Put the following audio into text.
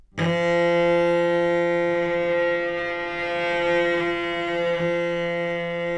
(no speech)